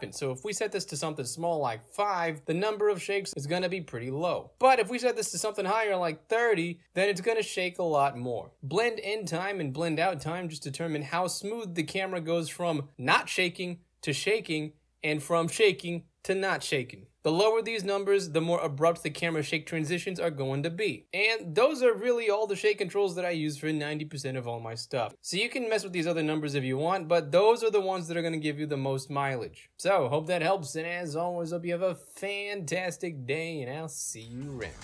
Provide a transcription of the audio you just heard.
So if we set this to something small like 5, the number of shakes is going to be pretty low. But if we set this to something higher like 30, then it's going to shake a lot more. Blend in time and blend out time just determine how smooth the camera goes from not shaking to shaking and from shaking to not shaking. The lower these numbers, the more abrupt the camera shake transitions are going to be. And those are really all the shake controls that I use for 90% of all my stuff. So you can mess with these other numbers if you want, but those are the ones that are going to give you the most mileage. So, hope that helps, and as always, hope you have a fantastic day, and I'll see you around.